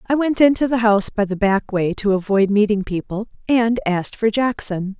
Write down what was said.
I went into the house by the back way to avoid meeting people and asked for Jackson.